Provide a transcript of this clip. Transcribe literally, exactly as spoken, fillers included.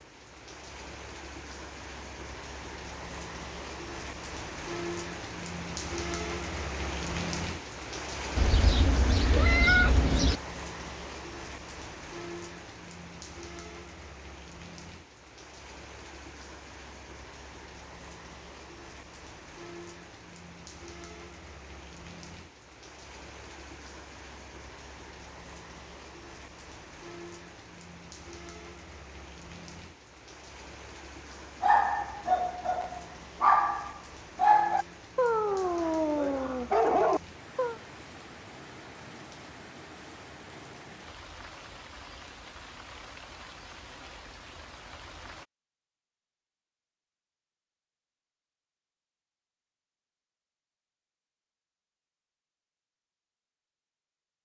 (no speech)